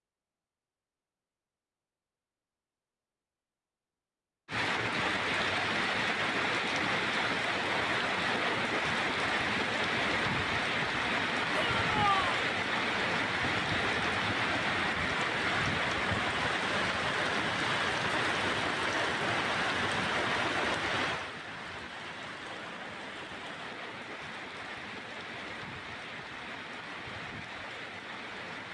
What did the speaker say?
(no speech)